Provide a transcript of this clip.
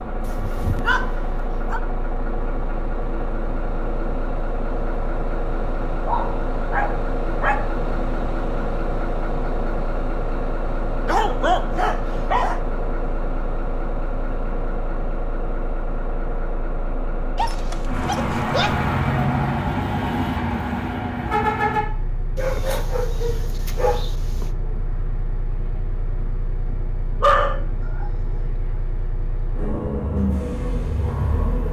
(no speech)